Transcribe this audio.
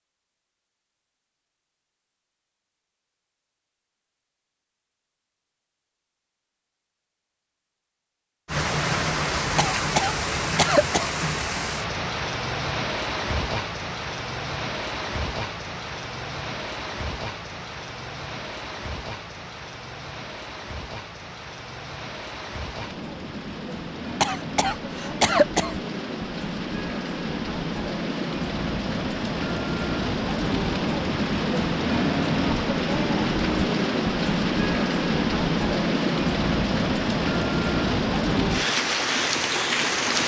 (no speech)